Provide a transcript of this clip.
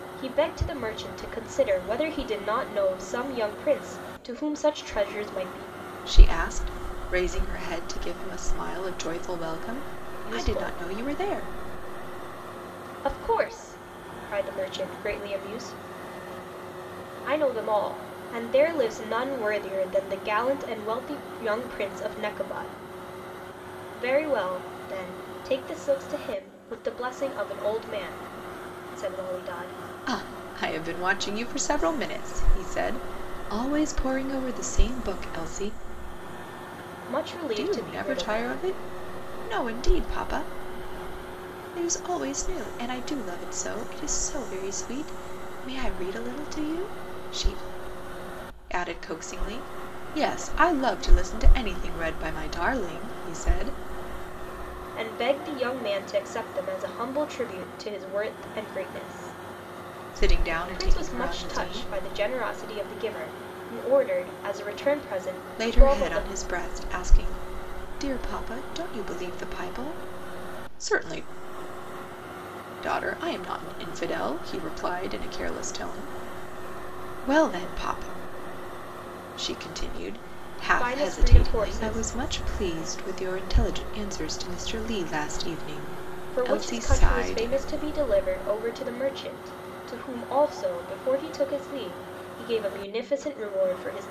He begged the merchant to consider whether he did not know some young prince to whom such treasures might be. She asked, raising her head to give him a smile of joyful welcome. I did not know you were there. Of course, cried the merchant, greatly amused. I know them all, and there lives none worthier than the gallant and wealthy young prince of Nekabad. Very well, then, take the silks to him with the blessing of an old man, said Wali Dad. Ah, I have been watching you for several minutes, he said. Always poring over the same book, Elsie. Much relieved to be never tire of it? No, indeed, Papa. It is always new, and I do love it so. It is so very sweet. May I read a little to you? She added coaxingly. Yes, I love to listen to anything read by my darling, he said, and begged the young man to accept them as a humble tribute to his worth and greatness. Sitting down and taking her on the Prince was much touched by the generosity of the giver, and ordered, as a return present, laid her head on his breast, asking, Dear Papa, don't you believe the Bible? Certainly, daughter, I am not an infidel, he replied in a careless tone. Well then, Papa, she continued, half hesitatingly, I was much pleased with your intelligent answers to Mr. Li last evening. For which his country was famous to be delivered over to the merchant, to whom also, before he took his leave, he gave a munificent reward for his